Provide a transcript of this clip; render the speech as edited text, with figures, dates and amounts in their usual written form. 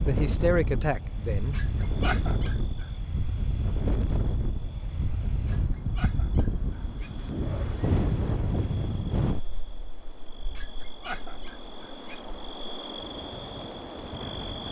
The hysteric attack, then,